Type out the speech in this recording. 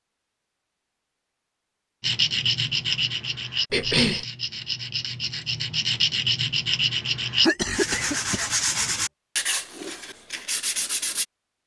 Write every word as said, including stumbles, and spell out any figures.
(no speech)